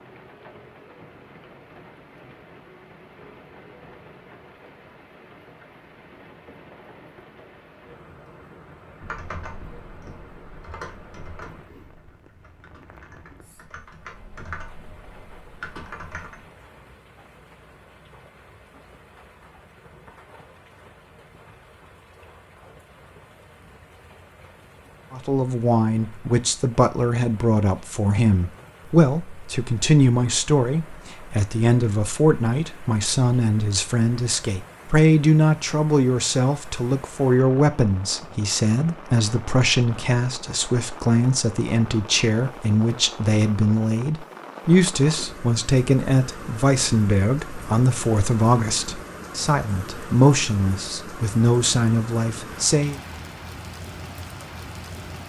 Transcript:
Bottle of wine which the butler had brought up for him. Well, to continue my story, at the end of a fortnight my son and his friend escaped. "Pray do not trouble yourself to look for your weapons," he said, as the Prussian cast a swift glance at the empty chair in which they had been laid. Eustace was taken at Weissenberg on the 4th of August, silent, motionless, with no sign of life, save